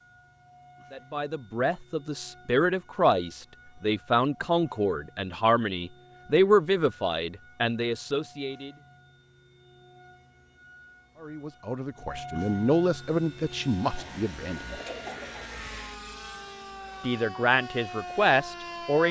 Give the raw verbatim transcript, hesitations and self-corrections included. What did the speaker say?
that by the breath of the Spirit of Christ they found concord and harmony. They were vivified, and they associated. Ari was out of the question, and no less evident that she must be abandoned. Either grant his request, or